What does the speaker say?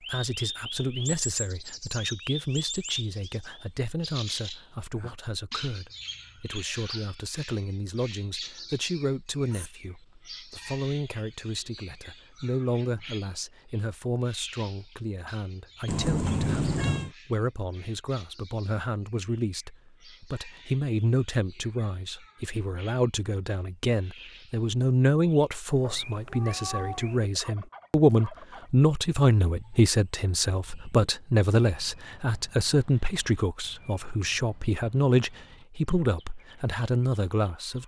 as it is absolutely necessary that I should give Mr. Cheesacre a definite answer after what has occurred. It was shortly after settling in these lodgings that she wrote to a nephew the following characteristic letter, no longer, alas, in her former strong, clear hand. I tell you to have it done. Whereupon his grasp upon her hand was released, but he made no attempt to rise. If he were allowed to go down again, there was no knowing what force might be necessary to raise him. A woman, not if I know it, he said to himself, but nevertheless, at a certain pastrycook's, of whose shop he had knowledge, he pulled up and had another glass of